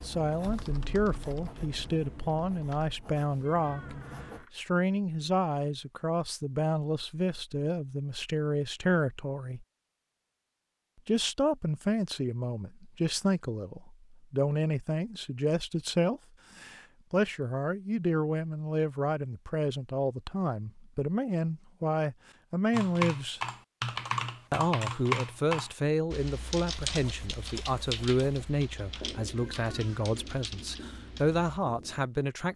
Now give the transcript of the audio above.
Silent and tearful, he stood upon an ice-bound rock, straining his eyes across the boundless vista of the mysterious territory. "Just stop and fancy a moment. Just think a little. Don't anything suggest itself? Bless your heart, you dear women live right in the present all the time. But a man, why, a man lives..." Are who at first fail in the full apprehension of the utter ruin of nature as looked at in God's presence, though their hearts have been attracted